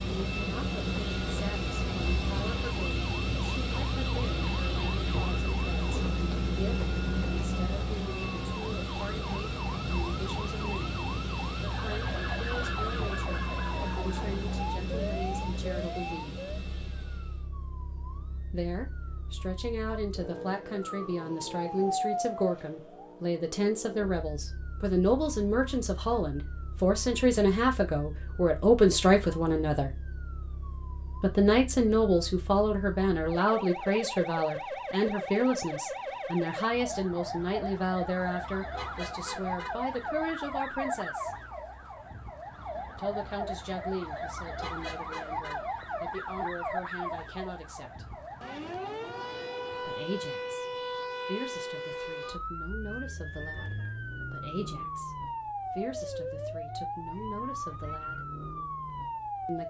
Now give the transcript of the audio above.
Looking up at Queen Sadness upon the tower of her glory, she had but been in her landed halls of France; yet, instead of being the tool of party hate and the ambitions of many, her frank and fearless born nature had been trained to gentle ways and charitable deed. There, stretching out into the flat country beyond the straggling streets of Gorkum, lay the tents of their revels. For the nobles and merchants of Holland, 4 centuries and a half ago, were at open strife with one another. But the knights and nobles who followed her banner loudly praised her valor and her fearlessness, and their highest and most knightly vow thereafter was to swear by the courage of our princess. "Tell the Countess Jacqueline," he said to the Knight of Leandro, "that the honor of her hand I cannot accept." But Ajax, fiercest of the three, took no notice of the lad. And the